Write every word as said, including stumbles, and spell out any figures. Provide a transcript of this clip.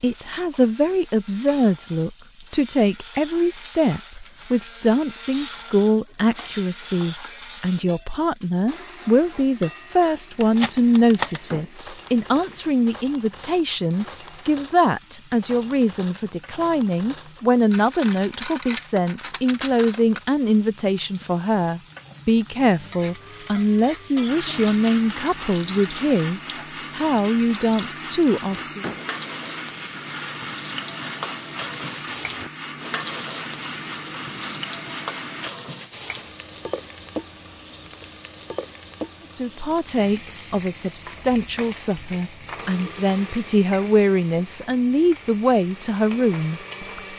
It has a very absurd look to take every step with dancing school accuracy, and your partner will be the first one to notice it. In answering the invitation, give that as your reason for declining, when another note will be sent enclosing an invitation for her. Be careful, unless you wish your name coupled with his, how you dance too often. To partake of a substantial supper, and then pity her weariness and lead the way to her room.